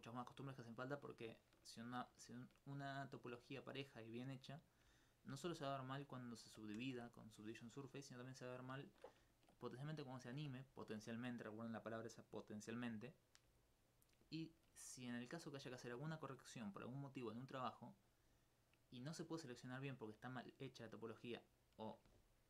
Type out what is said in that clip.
muchas más costumbres que hacen falta, porque si una topología pareja y bien hecha, no solo se va a ver mal cuando se subdivida con Subdivision Surface, sino también se va a ver mal potencialmente cuando se anime, potencialmente, recuerden la palabra esa, potencialmente. Y si en el caso que haya que hacer alguna corrección por algún motivo en un trabajo y no se puede seleccionar bien porque está mal hecha la topología, o